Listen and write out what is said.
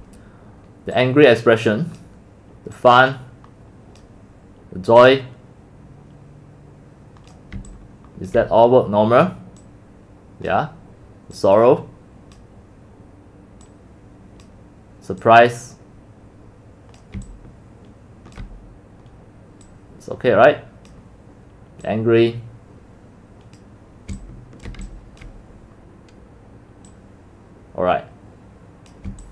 the angry expression, the fun, the joy. Is that all work normal? Yeah. The sorrow, surprise. It's okay, right? Angry, all right.